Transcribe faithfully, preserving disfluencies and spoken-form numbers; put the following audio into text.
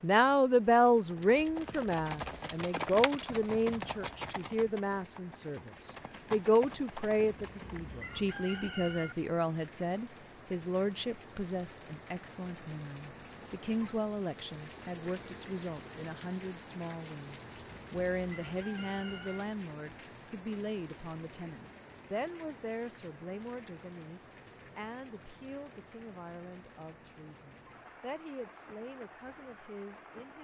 Now the bells ring for Mass, and they go to the main church to hear the Mass in service. They go to pray at the cathedral. Chiefly because, as the Earl had said, his lordship possessed an excellent memory. The Kingswell election had worked its results in a hundred small ways, wherein the heavy hand of the landlord could be laid upon the tenant. Then was there Sir Blamor de Ganis, and appealed the King of Ireland of treason, that he had slain a cousin of his in his